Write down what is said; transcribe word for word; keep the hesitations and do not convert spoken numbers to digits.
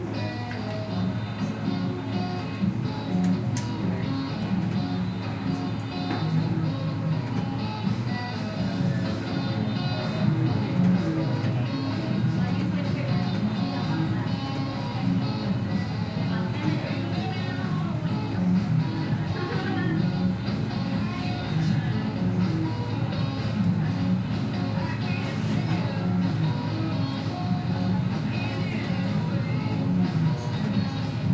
(no speech)